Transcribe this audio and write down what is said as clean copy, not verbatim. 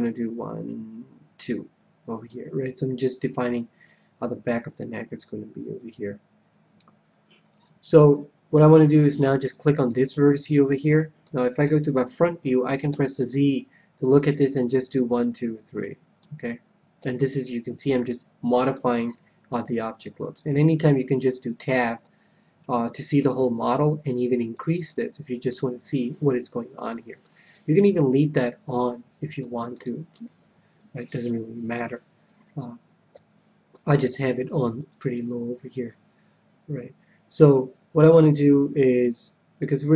I'm going to do 1, 2 over here, right? So I'm just defining how the back of the neck is going to be over here. So what I want to do is now just click on this vertex over here. Now if I go to my front view, I can press the Z to look at this and just do 1, 2, 3. Okay, and this is, you can see I'm just modifying how the object looks. And anytime you can just do tab to see the whole model, and even increase this if you just want to see what is going on here. You can even leave that on if you want to. It doesn't really matter. I just have it on pretty low over here. Right. So what I want to do is, because we're